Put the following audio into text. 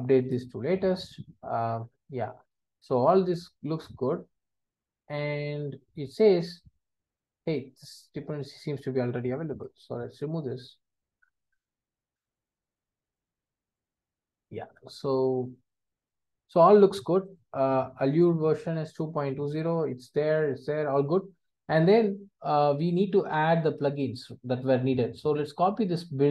update this to latest. Yeah, so all this looks good, and it says, hey, this dependency seems to be already available. So let's remove this. Yeah, so all looks good. Allure version is 2.20. It's there, all good. And then we need to add the plugins that were needed. So let's copy this build